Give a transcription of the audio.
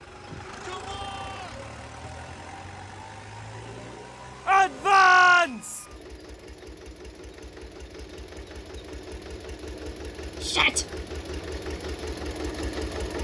Advance! Shit!